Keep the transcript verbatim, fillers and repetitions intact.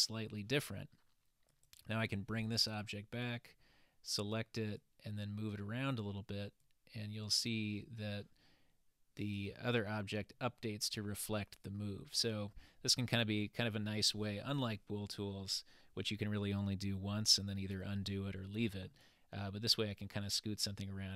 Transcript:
slightly different. Now I can bring this object back, select it, and then move it around a little bit, and you'll see that the other object updates to reflect the move. So this can kind of be kind of a nice way, unlike Bool Tools, which you can really only do once and then either undo it or leave it. Uh, but this way I can kind of scoot something around